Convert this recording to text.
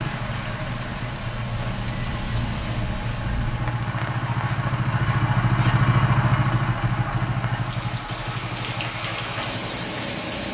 (no speech)